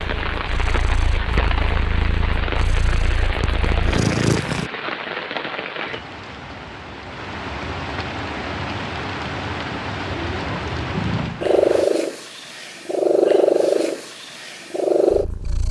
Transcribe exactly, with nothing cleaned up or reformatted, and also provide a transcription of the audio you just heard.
(no speech)